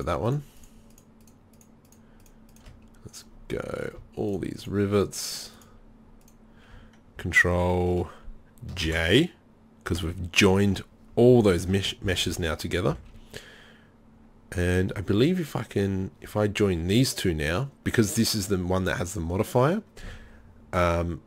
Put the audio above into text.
with that one. Let's go all these rivets. Control J, because we've joined all those meshes now together. And I believe if I join these two now, because this is the one that has the modifier,